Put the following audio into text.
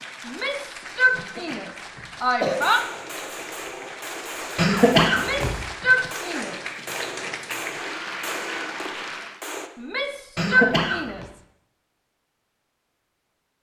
Mr. Penis, I come. Mr. Penis. Mr. Penis.